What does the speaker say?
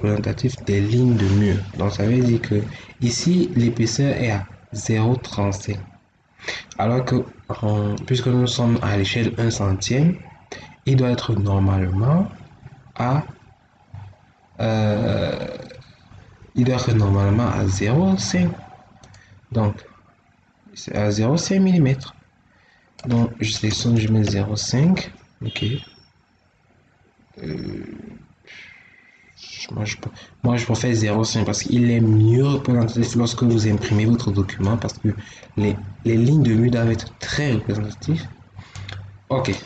représentatif des lignes de mur. Donc ça veut dire que ici l'épaisseur est à 0,35. Alors que puisque nous sommes à l'échelle 1 centième, il doit être normalement à 0,5. Donc c'est à 0,5 mm. Donc je sélectionne, je mets 0,5. Ok. Moi je préfère 0,5 parce qu'il est mieux représentatif lorsque vous imprimez votre document, parce que les lignes de mur doivent être très représentatives. Ok.